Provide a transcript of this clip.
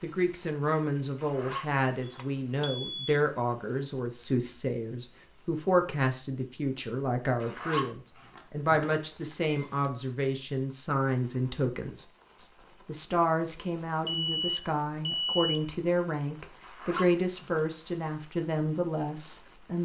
The Greeks and Romans of old had, as we know, their augurs or soothsayers, who forecasted the future like our Druids, and by much the same observations, signs, and tokens. The stars came out into the sky according to their rank, the greatest first, and after them the less,